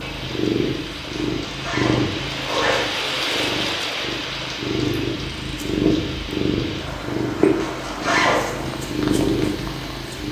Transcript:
(no speech)